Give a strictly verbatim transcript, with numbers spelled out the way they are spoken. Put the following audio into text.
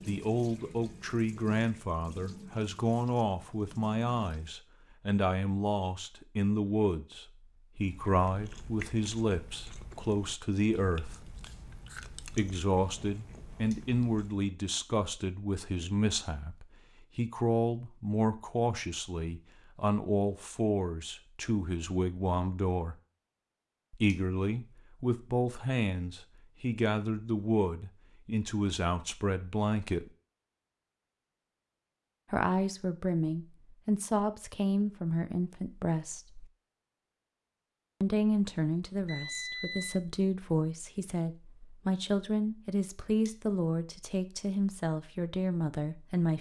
The old oak tree grandfather has gone off with my eyes, and I am lost in the woods," he cried with his lips close to the earth. Exhausted and inwardly disgusted with his mishap, he crawled more cautiously on all fours to his wigwam door. Eagerly, with both hands, he gathered the wood into his outspread blanket. Her eyes were brimming, and sobs came from her infant breast. Bending and turning to the rest, with a subdued voice, he said, "My children, it has pleased the Lord to take to himself your dear mother and my